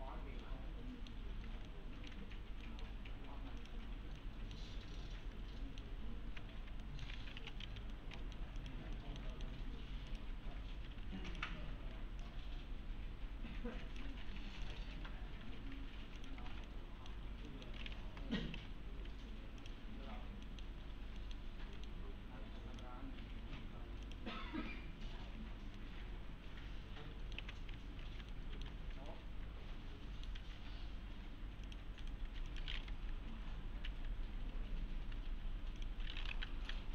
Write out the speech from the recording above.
(no speech)